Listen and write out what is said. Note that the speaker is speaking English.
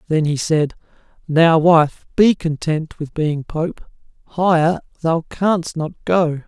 Then he said, Now, wife, be content with being pope. Higher thou canst not go.